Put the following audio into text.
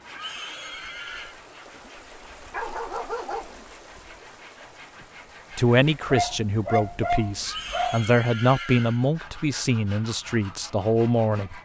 To any Christian who broke the peace, and there had not been a monk to be seen in the streets the whole morning,